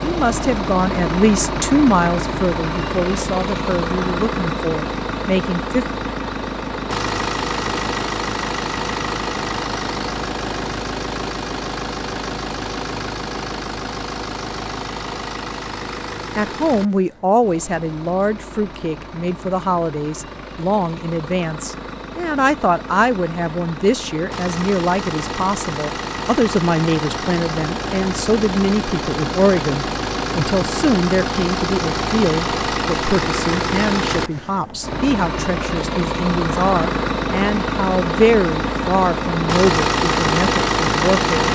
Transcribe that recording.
We must have gone at least 2 miles further before we saw the herd we were looking for, making 50 At home, we always had a large fruitcake made for the holidays long in advance, and I thought I would have one this year as near like it as possible. Others of my neighbors planted them, and so did many people in Oregon, until soon there came to be a field for purchasing and shipping hops. See how treacherous these Indians are, and how very far from noble is their method of warfare.